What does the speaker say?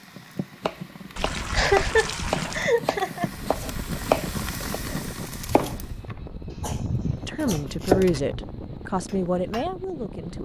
Determined to peruse it. Cost me what it may, I will look into it.